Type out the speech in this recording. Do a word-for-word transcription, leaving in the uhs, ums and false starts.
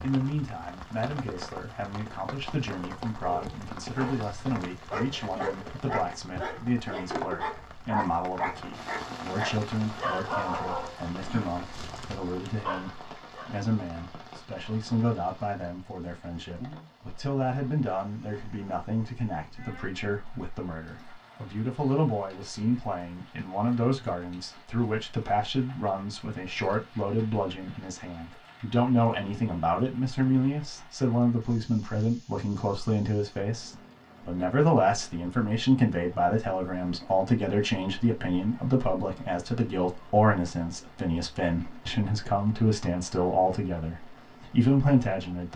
In the meantime, Madame Goesler, having accomplished the journey from Prague in considerably less than a week, reached London with the blacksmith, the attorney's clerk, and the model of the key. Lord Chiltern, Lord Cantrip, and Mister Monk had alluded to him as a man, specially singled out by them for their friendship. But till that had been done, there could be nothing to connect the preacher with the murder. A beautiful little boy was seen playing in one of those gardens through which the passage runs with a short, loaded bludgeon in his hand. "You don't know anything about it, Mister Mealyus?" said one of the policemen present, looking closely into his face. But nevertheless, the information conveyed by the telegrams altogether changed the opinion of the public as to the guilt or innocence of Phineas Finn. Action has come to a standstill altogether. Even Plantagenet